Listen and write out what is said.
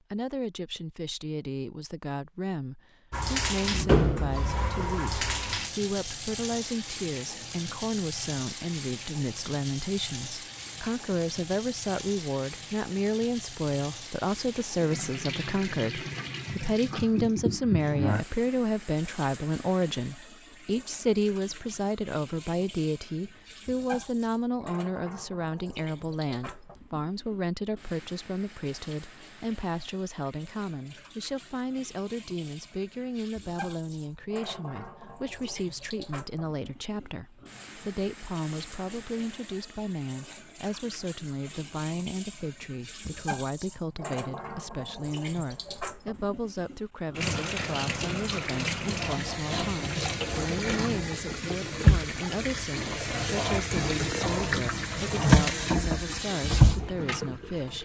Another Egyptian fish deity was the god Rem, whose name signifies to weep. He wept fertilizing tears, and corn was sown and reaped amidst lamentations. Conquerors have ever sought reward, not merely in spoil, but also the services of the conquered. The petty kingdoms of Sumeria appear to have been tribal in origin. Each city was presided over by a deity who was the nominal owner of the surrounding arable land. Farms were rented or purchased from the priesthood, and pasture was held in common. We shall find these elder demons figuring in the Babylonian creation myth, which receives treatment in a later chapter. The date palm was probably introduced by man, as were certainly the vine and the fig tree, which were widely cultivated, especially in the north. It bubbles up through crevices of rocks on riverbanks and forms small ponds, bearing the name as it may of corn and other symbols, such as the winged Cerberus, as it delves through several stars, but there is no fish.